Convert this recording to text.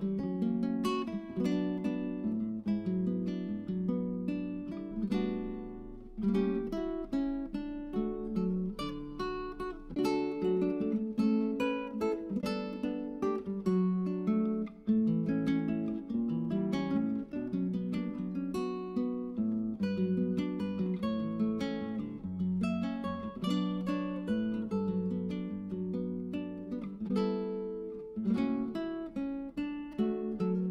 (no speech)